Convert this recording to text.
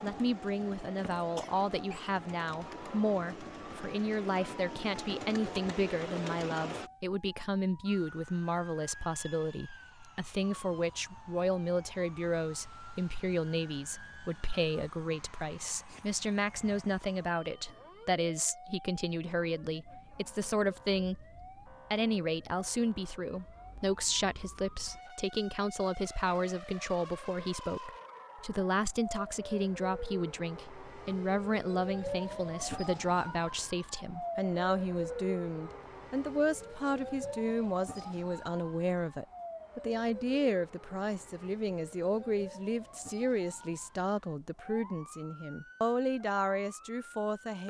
Let me bring with an avowal all that you have now, more, for in your life there can't be anything bigger than my love. It would become imbued with marvelous possibility, a thing for which royal military bureaus, imperial navies, would pay a great price. Mr. Max knows nothing about it. That is, he continued hurriedly, it's the sort of thing... At any rate, I'll soon be through. Noakes shut his lips, taking counsel of his powers of control before he spoke. To the last intoxicating drop he would drink, in reverent loving thankfulness for the draught vouchsafed him. And now he was doomed. And the worst part of his doom was that he was unaware of it. But the idea of the price of living as the Orgreaves lived seriously startled the prudence in him. Slowly Darius drew forth a